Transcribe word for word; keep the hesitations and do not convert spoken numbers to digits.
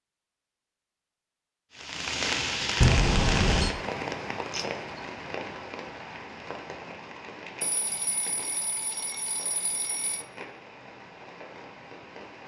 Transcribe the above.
(no speech)